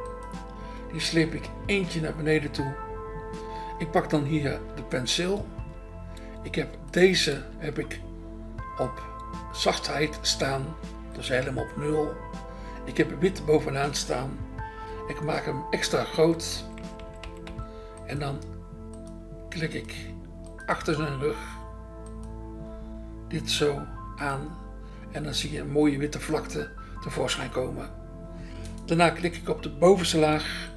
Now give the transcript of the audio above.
Die sleep ik eentje naar beneden toe. Ik pak dan hier de penseel. Deze heb ik op zachtheid staan. Dus helemaal op 0. Ik heb hem wit bovenaan staan. Ik maak hem extra groot. En dan klik ik achter zijn rug dit zo aan. En dan zie je een mooie witte vlakte tevoorschijn komen. Daarna klik ik op de bovenste laag.